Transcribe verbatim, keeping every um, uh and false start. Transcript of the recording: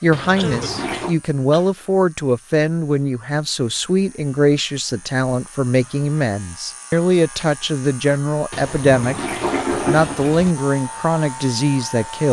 Your Highness, you can well afford to offend when you have so sweet and gracious a talent for making amends. Merely a touch of the general epidemic, not the lingering chronic disease that kills.